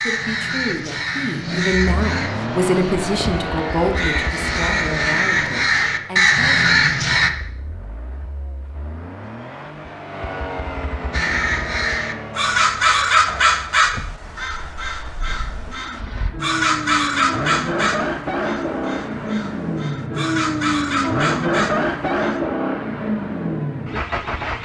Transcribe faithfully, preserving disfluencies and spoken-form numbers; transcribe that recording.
Could it be true that he, even now, was in a position to go boldly to the squatter of Wallington and tell him?